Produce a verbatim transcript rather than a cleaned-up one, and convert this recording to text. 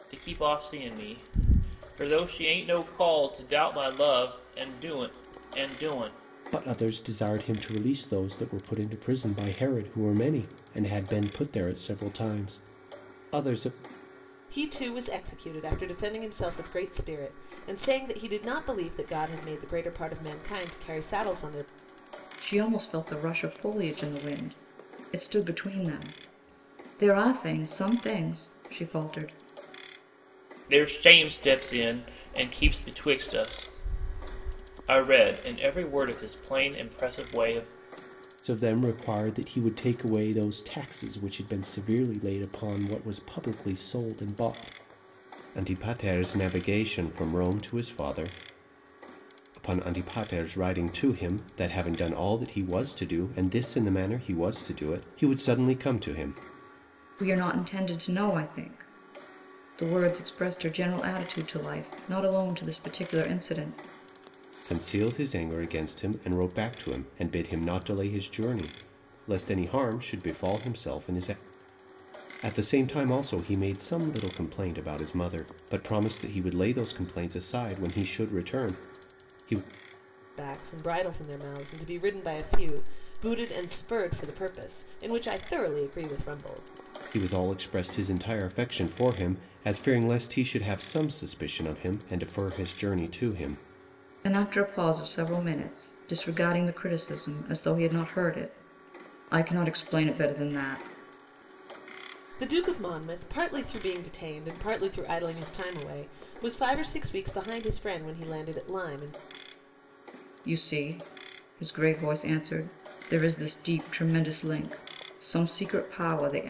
to keep off seeing me. For though she ain't no call to doubt my love, and doing, and doing. But others desired him to release those that were put into prison by Herod, who were many, and had been put there at several times. Others of... He too was executed after defending himself with great spirit, and saying that he did not believe that God had made the greater part of mankind to carry saddles on their... She almost felt the rush of foliage in the wind. It stood between them. There are things, some things, she faltered. There's shame steps in and keeps betwixt us. I read in every word of his plain, impressive way of... of them required that he would take away those taxes which had been severely laid upon what was publicly sold and bought. Antipater's navigation from Rome to his father. Upon Antipater's writing to him, that having done all that he was to do, and this in the manner he was to do it, he would suddenly come to him. We are not intended to know, I think. The words expressed her general attitude to life, not alone to this particular incident. Concealed his anger against him, and wrote back to him, and bid him not delay his journey, lest any harm should befall himself and his... At the same time also he made some little complaint about his mother, but promised that he would lay those complaints aside when he should return. He... backs and bridles in their mouths, and to be ridden by a few, booted and spurred for the purpose, in which I thoroughly agree with Rumbold. He withal expressed his entire affection for him, as fearing lest he should have some suspicion of him, and defer his journey to him. And after a pause of several minutes, disregarding the criticism as though he had not heard it, I cannot explain it better than that. The Duke of Monmouth, partly through being detained and partly through idling his time away, was five or six weeks behind his friend when he landed at Lyme. And... You see, his grave voice answered, there is this deep, tremendous link, some secret power that